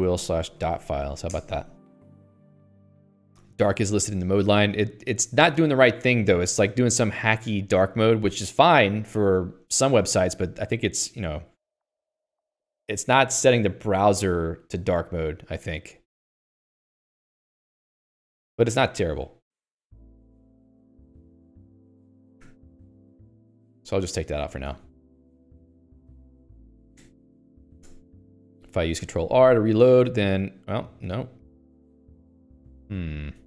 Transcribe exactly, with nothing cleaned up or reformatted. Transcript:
wheel slash dot files. How about that? Dark is listed in the mode line. It, it's not doing the right thing though. It's like doing some hacky dark mode, which is fine for some websites, but I think it's, you know, it's not setting the browser to dark mode, I think. But it's not terrible. So I'll just take that out for now. If I use Control R to reload, then, well, no. Hmm.